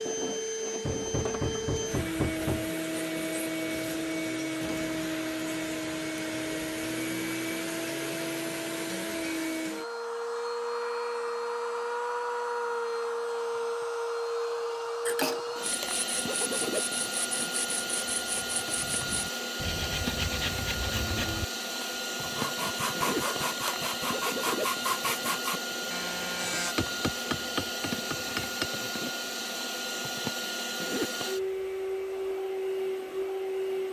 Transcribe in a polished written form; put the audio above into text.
(no speech)